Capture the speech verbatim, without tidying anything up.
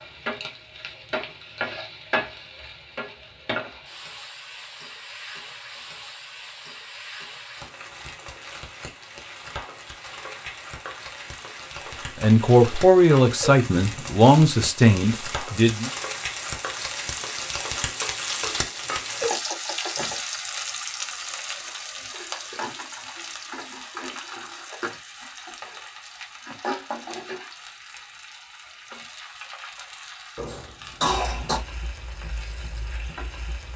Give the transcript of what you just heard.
And corporeal excitement, long sustained, did